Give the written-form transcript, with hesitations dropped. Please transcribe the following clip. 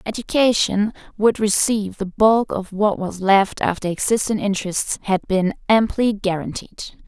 Education would receive the bulk of what was left after existing interests had been amply guaranteed.